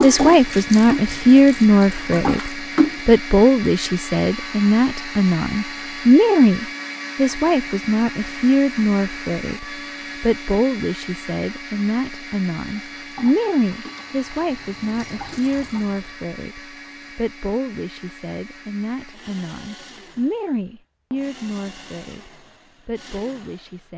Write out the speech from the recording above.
His wife was not afeard nor afraid, but boldly she said, and that anon, Mary! His wife was not afeard nor afraid, but boldly she said, and that anon, Mary! His wife was not afeard nor afraid, but boldly she said, and that anon, Mary! Feared nor afraid, but boldly she said,